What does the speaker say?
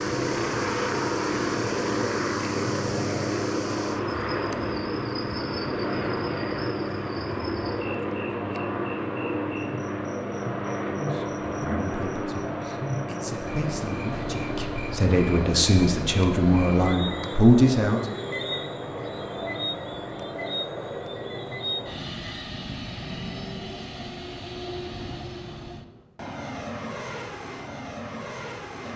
Brown paper towels. "It's a piece of magic," said Edward as soon as the children were alone. He pulled it out.